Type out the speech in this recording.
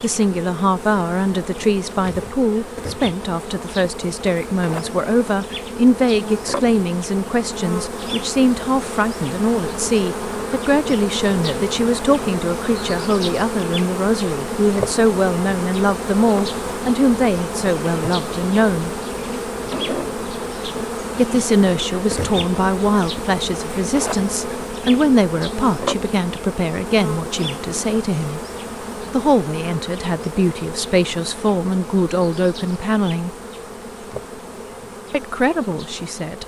The singular half-hour under the trees by the pool, spent after the first hysteric moments were over, in vague exclaimings and questions which seemed half frightened and all at sea, had gradually shown her that she was talking to a creature wholly other than the Rosalie, who had so well known and loved them all, and whom they had so well loved and known. Yet this inertia was torn by wild flashes of resistance, and when they were apart she began to prepare again what she had to say to him. The hall they entered had the beauty of spacious form and good old oaken panelling. "Quite credible," she said.